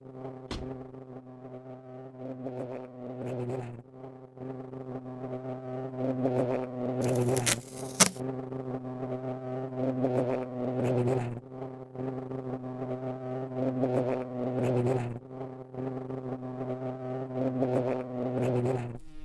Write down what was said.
(no speech)